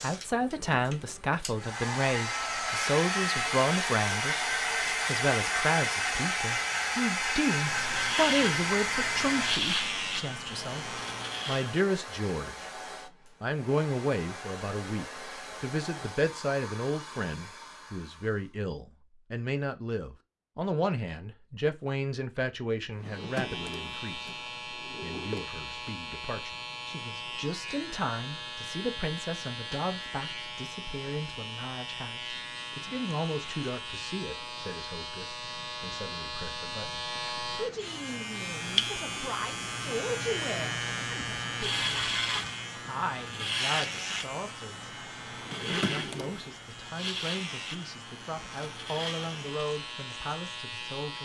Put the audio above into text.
Outside the town, the scaffold had been raised. The soldiers were drawn up round it, as well as crowds of people. Oh dear, what is the word for trunky? She asked herself. My dearest George, I am going away for about a week to visit the bedside of an old friend who is very ill and may not live. On the one hand, Jeff Wayne's infatuation had rapidly increased in view of her speedy departure. She was just in time to see the princess and the dog's back disappear into a large house. It's getting almost too dark to see it, said his hostess, and suddenly pressed a button. Good evening. What a bright sword you wear. Hi, the yard is sorted. You did not notice the tiny grains of pieces that drop out all along the road from the palace to the soldiers.